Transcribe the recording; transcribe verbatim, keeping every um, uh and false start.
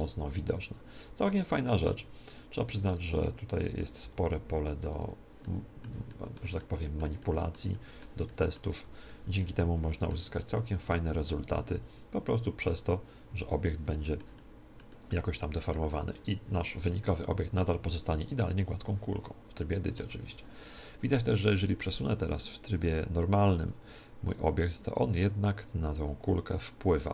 mocno widoczne. Całkiem fajna rzecz. Trzeba przyznać, że tutaj jest spore pole do, że tak powiem, manipulacji, do testów. Dzięki temu można uzyskać całkiem fajne rezultaty, po prostu przez to, że obiekt będzie jakoś tam deformowany i nasz wynikowy obiekt nadal pozostanie idealnie gładką kulką, w trybie edycji oczywiście. Widać też, że jeżeli przesunę teraz w trybie normalnym mój obiekt, to on jednak na tą kulkę wpływa.